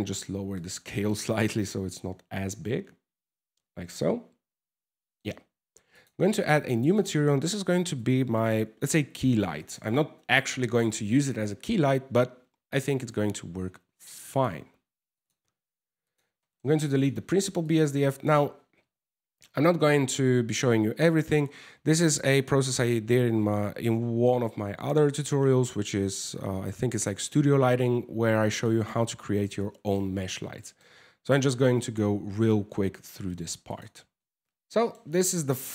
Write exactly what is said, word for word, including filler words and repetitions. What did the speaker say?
Just lower the scale slightly so it's not as big, like so. Yeah. I'm going to add a new material, and this is going to be my, let's say, key light. I'm not actually going to use it as a key light, but I think it's going to work fine. I'm going to delete the principal B S D F. Now, I'm not going to be showing you everything. This is a process I did in my in one of my other tutorials, which is, uh, I think it's like studio lighting, where I show you how to create your own mesh lights. So I'm just going to go real quick through this part. So this is the